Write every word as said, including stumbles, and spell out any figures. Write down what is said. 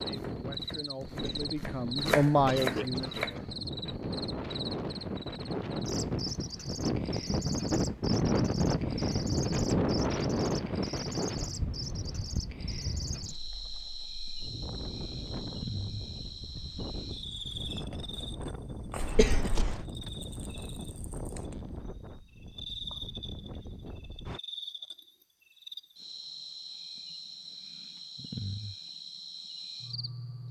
Western ultimately becomes a mild unit.